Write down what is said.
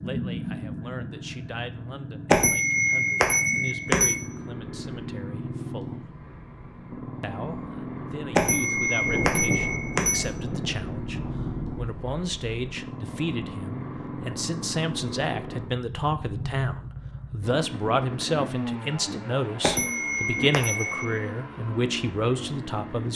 Lately, I have learned that she died in London in the 1900s and is buried in Clement Cemetery, Fulham. Thou, then a youth without reputation, accepted the challenge, went upon the stage, defeated him, and since Samson's act had been the talk of the town, thus brought himself into instant notice, the beginning of a career in which he rose to the top of his